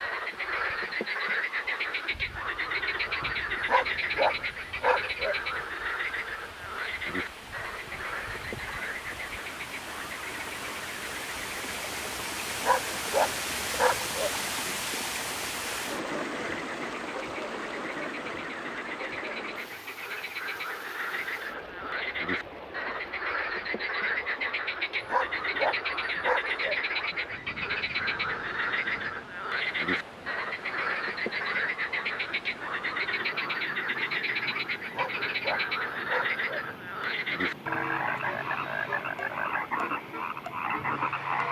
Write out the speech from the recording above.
(no speech)